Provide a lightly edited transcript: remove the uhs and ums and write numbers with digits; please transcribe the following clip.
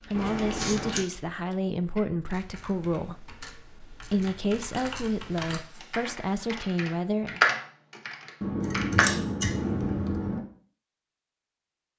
From all this we deduce the highly important practical rule. In the case of Whitlow, first ascertain whether